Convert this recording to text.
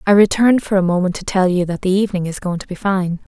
I returned for a moment to tell you that the evening is going to be fine.